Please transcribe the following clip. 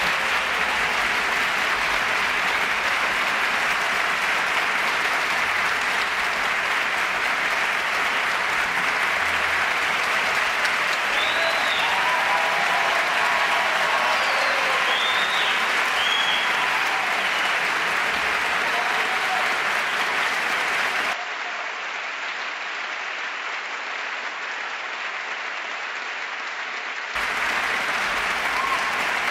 (no speech)